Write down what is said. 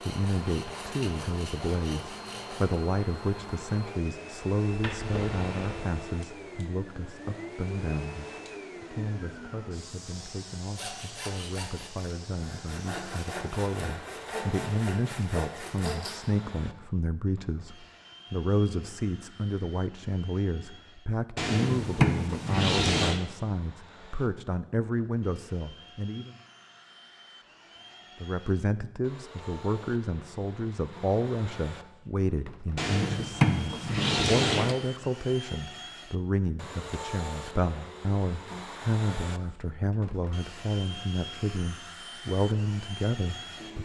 The inner gate, too, goes ablaze, by the light of which the sentries slowly spelled out our passes and looked us up and down. The canvas covers had been taken off the 4 rapid-fire guns on each side of the doorway, and the ammunition belts hung snake-like from their breeches. The rows of seats under the white chandeliers, packed immovably in the aisles and on the sides, perched on every windowsill, and even the representatives of the workers and soldiers of all Russia waited in anxious silence or wild exultation the ringing of the chairman's bell. Our hammer blow after hammer blow had fallen from that tribune, welding them together